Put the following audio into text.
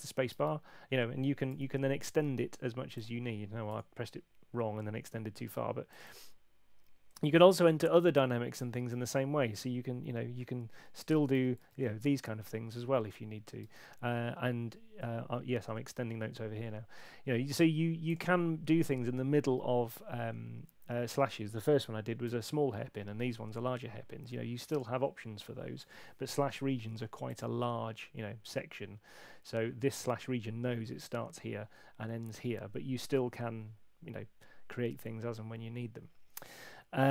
the space bar, you know, and you can then extend it as much as you need. No, I pressed it wrong and then extended too far, but you can also enter other dynamics and things in the same way. So you can, you know, you can still do, you know, these kind of things as well if you need to. Yes, I'm extending notes over here now. You know, so you can do things in the middle of slashes. The first one I did was a small hairpin, and these ones are larger hairpins. You know, you still have options for those, but slash regions are quite a large, you know, section. So this slash region knows it starts here and ends here, but you still can, you know, create things as and when you need them.